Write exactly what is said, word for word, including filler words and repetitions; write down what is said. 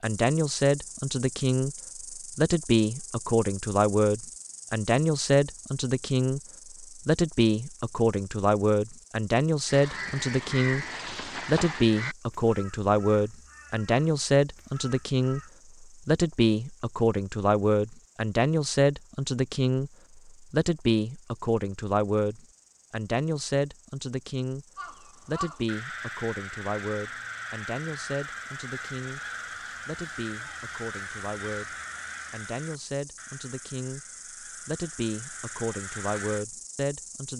And Daniel said unto the king, Let it be according to thy word. And Daniel said unto the king, Let it be according to thy word. And Daniel said unto the king, Let it be according to thy word. And Daniel said unto the king, Let it be according to thy word. And Daniel said unto the king, Let it be according to thy word. And Daniel said unto the king, Let it be according to thy word. And Daniel said unto the king, Let it be according to thy word. And Daniel said unto the king, Let it be according to thy word. Said unto the